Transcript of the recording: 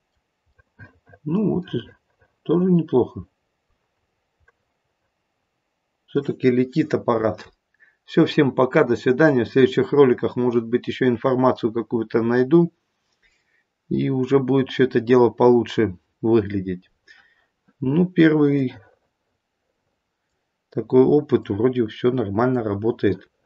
Ну вот, тоже неплохо. Все-таки летит аппарат. Все, всем пока, до свидания. В следующих роликах, может быть, еще информацию какую-то найду. И уже будет все это дело получше выглядеть. Ну, первый такой опыт, вроде все нормально работает.